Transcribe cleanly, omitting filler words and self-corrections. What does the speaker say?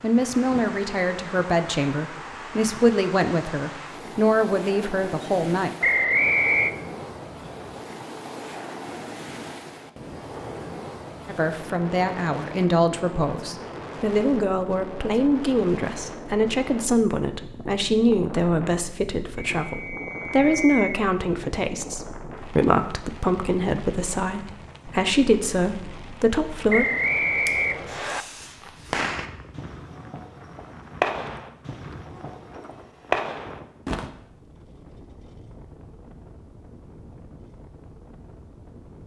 When Miss Milner retired to her bedchamber, Miss Woodley went with her, nor would leave her the whole night. Never from that hour indulged repose. The little girl wore a plain gingham dress and a checkered sunbonnet, as she knew they were best fitted for travel. "There is no accounting for tastes," remarked the Pumpkinhead with a sigh. As she did so, the top floor